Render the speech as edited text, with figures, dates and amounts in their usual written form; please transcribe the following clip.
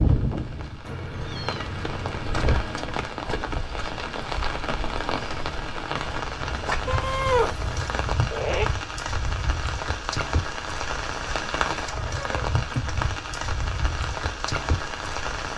(no speech)